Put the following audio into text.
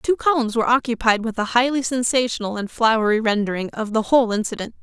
2 columns were occupied with a highly sensational and flowery rendering of the whole incident.